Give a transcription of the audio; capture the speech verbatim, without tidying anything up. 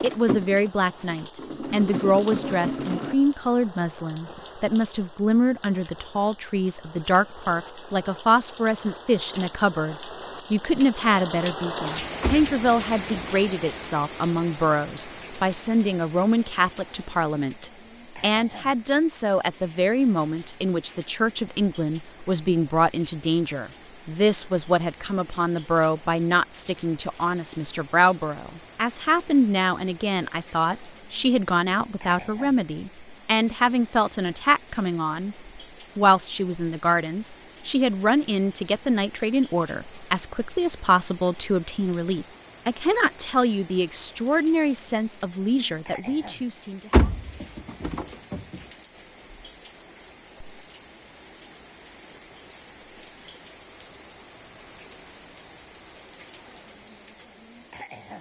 It was a very black night, and the girl was dressed in cream-colored muslin that must have glimmered under the tall trees of the dark park like a phosphorescent fish in a cupboard. You couldn't have had a better beacon. Tankerville had degraded itself among boroughs by sending a Roman Catholic to Parliament, and had done so at the very moment in which the Church of England was being brought into danger. This was what had come upon the borough by not sticking to honest Mister Browborough. As happened now and again, I thought, she had gone out without her remedy, and having felt an attack coming on, whilst she was in the gardens, she had run in to get the nitrate in order as quickly as possible to obtain relief. I cannot tell you the extraordinary sense of leisure that we two seemed to have.